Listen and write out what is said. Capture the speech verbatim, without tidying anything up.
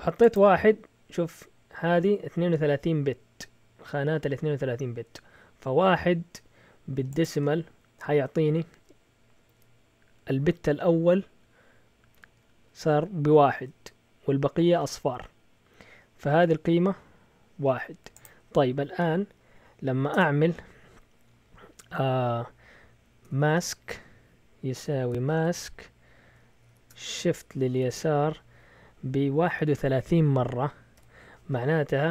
حطيت واحد، شوف هذه اثنين وثلاثين بت، خانات ال اثنين وثلاثين بت، فواحد بالديسيمال حيعطيني البت الأول صار بواحد والبقية أصفار، فهذه القيمة واحد. طيب الآن لما أعمل آه ماسك يساوي ماسك شيفت لليسار بواحد وثلاثين مرة، معناتها